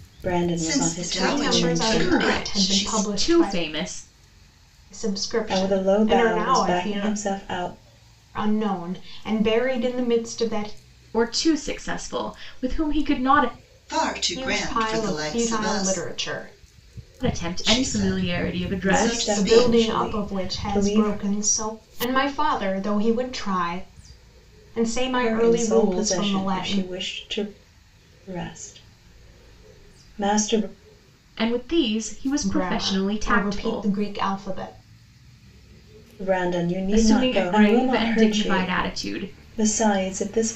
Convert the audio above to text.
Brandon was on his way to Church. She's too famous. Subscription. And with a low bow was backing himself out. Unknown and buried in the midst of that. Or too successful, with whom he could not. Far too grand for the likes of us. Literature. Attempt any familiarity of address. The building up of which has broken so. And my father, though he would try, and say my early rules from the Latin. She wished to rest. Master. And with these, he was professionally tactful. Repeat the Greek alphabet. Brandon, you need not go. Assuming a grave and dignified attitude. Besides, if this